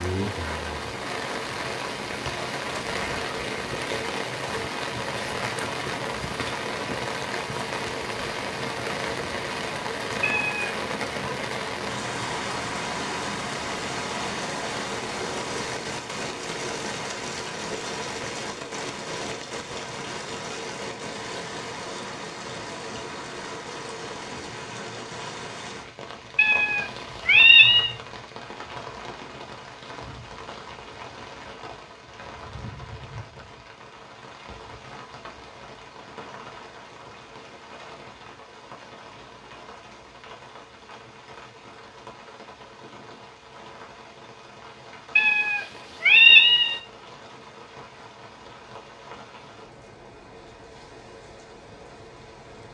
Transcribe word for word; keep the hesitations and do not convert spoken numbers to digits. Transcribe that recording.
(no speech)